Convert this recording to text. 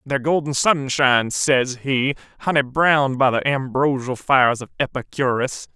Their golden sunshine, says he, honey browned by the ambrosial fires of Epicurus.